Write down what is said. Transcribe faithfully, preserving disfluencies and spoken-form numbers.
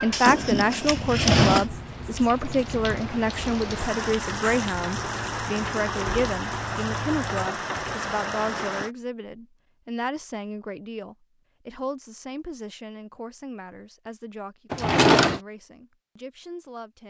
In fact, the National Coursing Club is more particular in connection with the pedigrees of greyhounds being correctly given than the Kennel Club is about dogs that are exhibited, and that is saying a great deal. It holds the same position in coursing matters as the Jockey Club in racing. Egyptians loved him